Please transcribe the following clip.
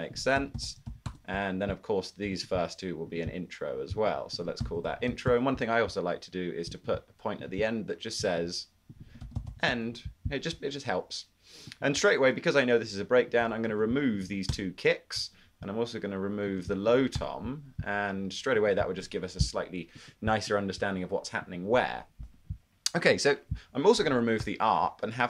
Makes sense. And then, of course, these first two will be an intro as well. So let's call that intro. And one thing I also like to do is to put a point at the end that just says end. It just helps. And straight away, because I know this is a breakdown, I'm going to remove these two kicks. And I'm also going to remove the low tom. And straight away, that would just give us a slightly nicer understanding of what's happening where. Okay, so I'm also going to remove the ARP and have